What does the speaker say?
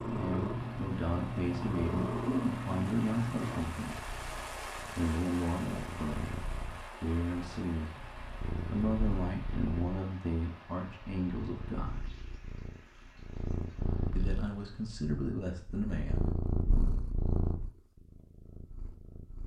Então foi esse mesmo quando nós colocamos the one we will see another light in one of the archangels of God, that I was considerably less than a man.